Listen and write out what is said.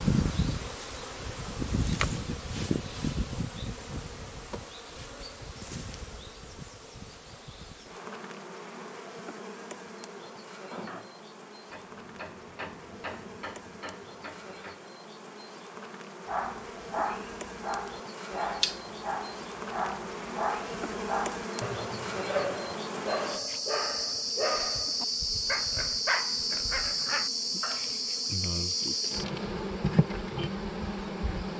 Na gut.